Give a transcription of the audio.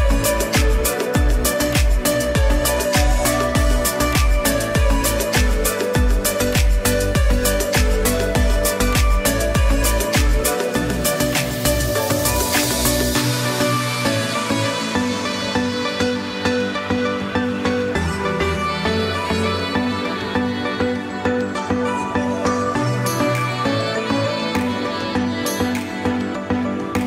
(no speech)